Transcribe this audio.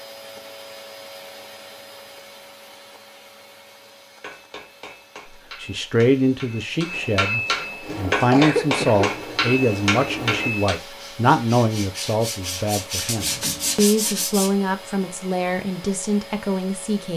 She strayed into the sheep shed and, finding some salt, ate as much as she liked, not knowing that salt is bad for him. The breeze was flowing up from its lair in distant, echoing sea caves.